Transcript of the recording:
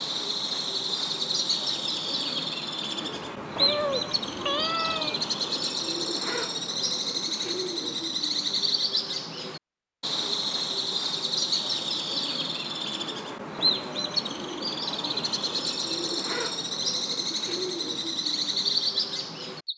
(no speech)